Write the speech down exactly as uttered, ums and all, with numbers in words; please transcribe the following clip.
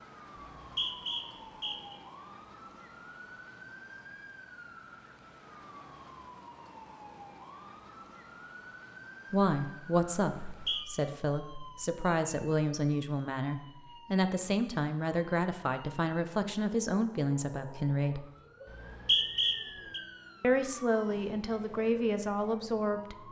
"Why, what's up?" said Philip, surprised at William's unusual manner, and at the same time rather gratified to find a reflection of his own feelings about Kinraid. "Very slowly, until the gravy is all absorbed,"